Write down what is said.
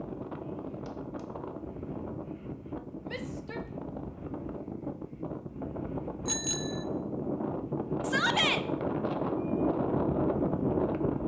Mr. Stop it!